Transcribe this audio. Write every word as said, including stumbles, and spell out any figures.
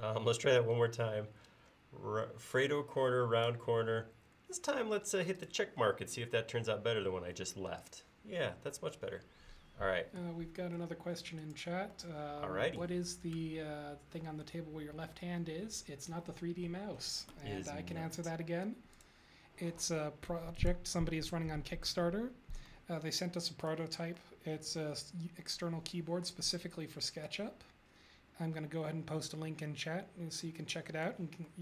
Um, let's try that one more time. R Fredo corner, round corner. This time let's uh, hit the check mark and see if that turns out better than when I just left. Yeah, that's much better. All right. Uh, we've got another question in chat. Uh, All right. What is the uh, thing on the table where your left hand is? It's not the three D mouse. And is I can not. answer that again. It's a project somebody is running on Kickstarter. Uh, they sent us a prototype. It's an external keyboard specifically for SketchUp. I'm going to go ahead and post a link in chat so you can check it out and can